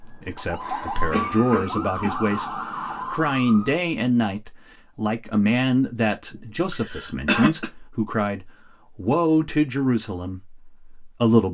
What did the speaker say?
except a pair of drawers about his waist, crying day and night, like a man that Josephus mentions, who cried, "Woe to Jerusalem," a little